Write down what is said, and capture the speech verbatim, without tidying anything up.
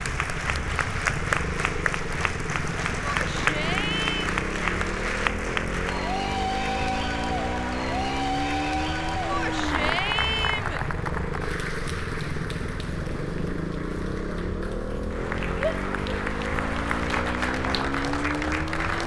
(no speech)